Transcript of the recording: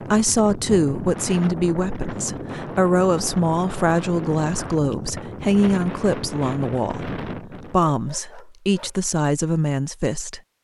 I saw, too, what seemed to be weapons, a row of small, fragile glass globes hanging on clips along the wall. Bombs, each the size of a man's fist.